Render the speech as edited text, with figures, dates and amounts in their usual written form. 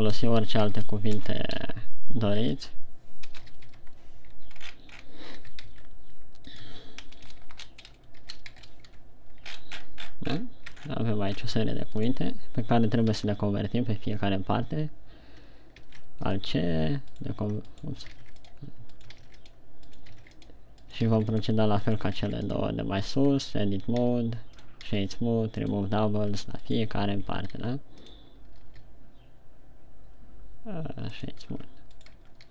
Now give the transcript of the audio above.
folosi orice alte cuvinte doriți. Da? Avem aici o serie de cuvinte pe care trebuie să le convertim pe fiecare parte. Și vom proceda la fel ca cele două de mai sus, edit mode, shade smooth, remove doubles, la fiecare în parte, da? Shade smooth.